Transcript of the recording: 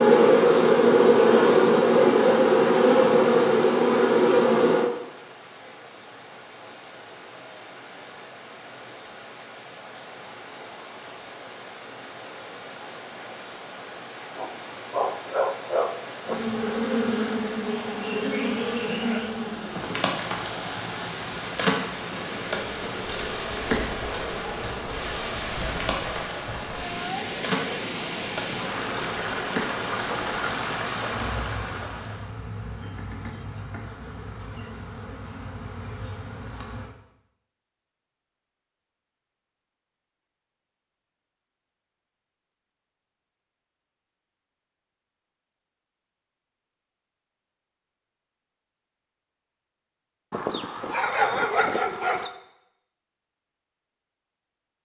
(no speech)